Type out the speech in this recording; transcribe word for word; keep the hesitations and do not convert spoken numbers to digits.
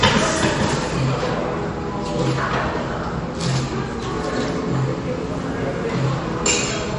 (no speech)